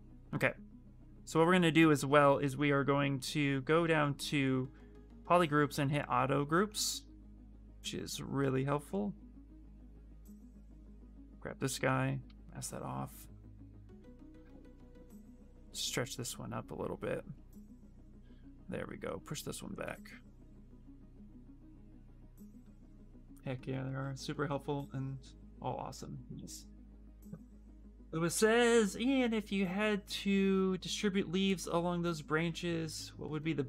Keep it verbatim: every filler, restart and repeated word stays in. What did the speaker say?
Okay, so what we're going to do as well is we are going to go down to polygroups and hit auto groups, which is really helpful. Grab this guy, mask that off. Stretch this one up a little bit. There we go. Push this one back. Heck yeah, they are super helpful and all awesome. Yes. Lewis says, Ian, if you had to distribute leaves along those branches, what would be the